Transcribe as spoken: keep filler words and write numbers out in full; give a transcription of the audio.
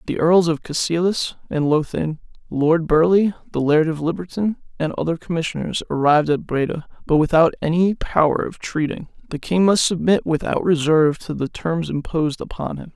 the Earls of Cassilis and Lothian, Lord Burleigh, the Laird of Liberton, and other commissioners arrived at Breda, but without any power of treating. The king must submit without reserve to the terms imposed upon him.